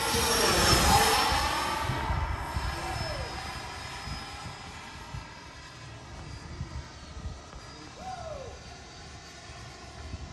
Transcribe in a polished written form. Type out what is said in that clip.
(no speech)